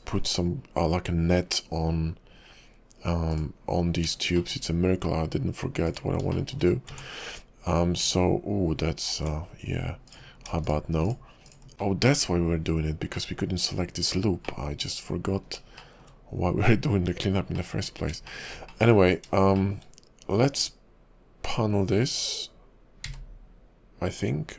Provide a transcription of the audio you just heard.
put some like a net on these tubes. It's a miracle I didn't forget what I wanted to do. So, oh, that's yeah, how about no? Oh, that's why we were doing it, because we couldn't select this loop. I just forgot why we were doing the cleanup in the first place. Anyway, let's panel this, I think.